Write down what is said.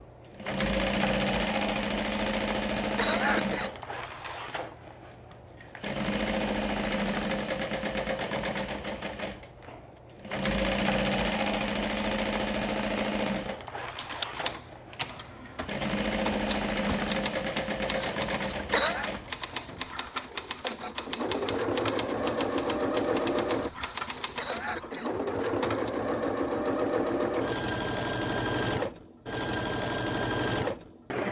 (no speech)